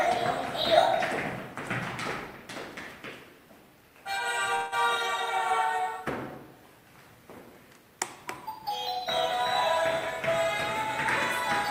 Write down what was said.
(no speech)